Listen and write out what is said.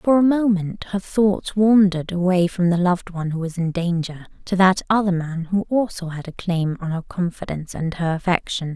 For a moment her thoughts wandered away from the loved one who was in danger to that other man who also had a claim on her confidence and her affection.